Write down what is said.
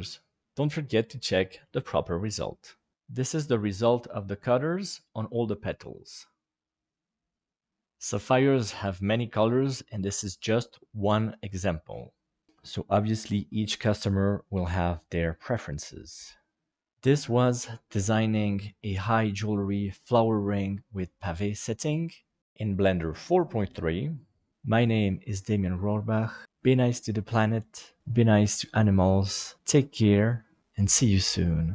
Don't forget to check the proper result. This is the result of the cutters on all the petals. Sapphires have many colors, and this is just one example. So obviously each customer will have their preferences. This was designing a high jewelry flower ring with pavé setting in Blender 4.3. My name is Damien Rohrbach. Be nice to the planet, be nice to animals, take care, and see you soon.